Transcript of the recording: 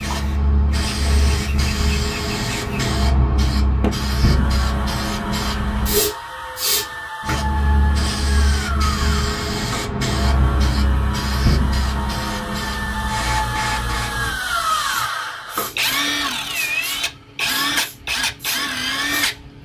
(no speech)